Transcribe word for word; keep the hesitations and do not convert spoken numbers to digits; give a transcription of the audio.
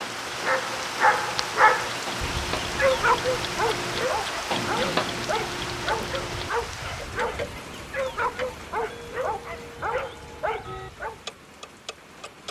(no speech)